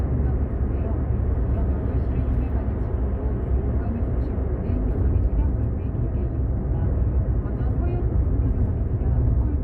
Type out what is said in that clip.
(no speech)